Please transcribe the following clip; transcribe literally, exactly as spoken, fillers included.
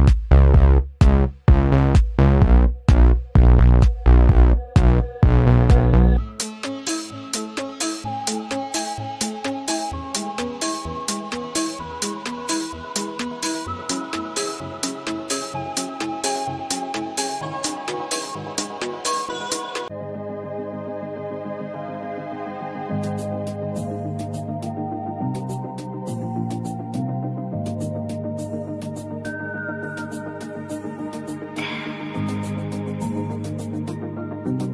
(no speech)